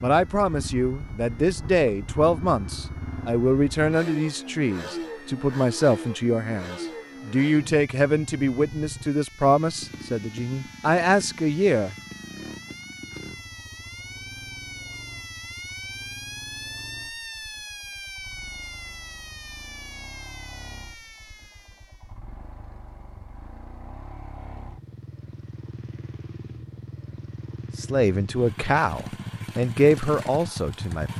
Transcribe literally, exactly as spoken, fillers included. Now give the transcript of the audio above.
But I promise you that this day, twelve months, I will return under these trees to put myself into your hands. Do you take heaven to be witness to this promise? Said the genie. I ask a year. Slave into a cow, and gave her also to my